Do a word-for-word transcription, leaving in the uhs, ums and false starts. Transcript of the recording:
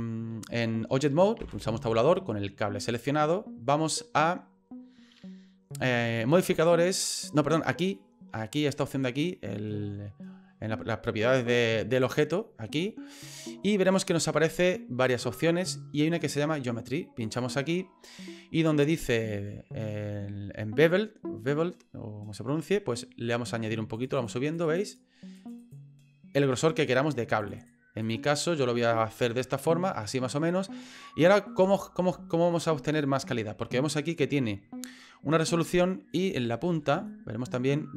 en Object Mode, usamos tabulador con el cable seleccionado, vamos a eh, modificadores, no, perdón, aquí, aquí, esta opción de aquí, el, en la, las propiedades de, del objeto, aquí, y veremos que nos aparece varias opciones y hay una que se llama Geometry. Pinchamos aquí y donde dice eh, en Beveled, Beveled, o como se pronuncie, pues le vamos a añadir un poquito, lo vamos subiendo, ¿veis? El grosor que queramos de cable. En mi caso yo lo voy a hacer de esta forma, así más o menos. Y ahora, ¿cómo, cómo, cómo vamos a obtener más calidad? Porque vemos aquí que tiene una resolución y en la punta, veremos también